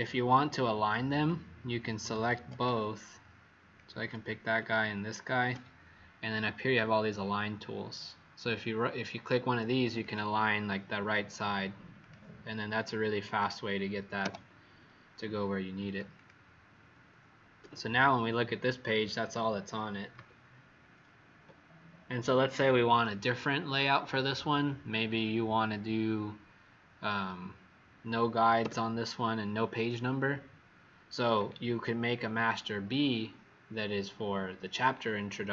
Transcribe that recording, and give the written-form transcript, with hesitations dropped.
If you want to align them, you can select both. So I can pick that guy and this guy, and then up here you have all these align tools. So if you click one of these, you can align like the right side, and then that's a really fast way to get that to go where you need it. So now when we look at this page, that's all that's on it. And so let's say we want a different layout for this one. Maybe you want to do no guides on this one and no page number. So you can make a master B that is for the chapter introduction.